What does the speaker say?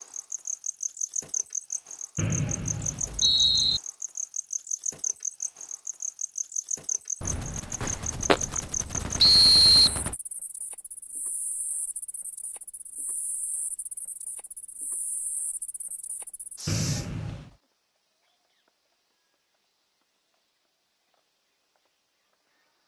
(no speech)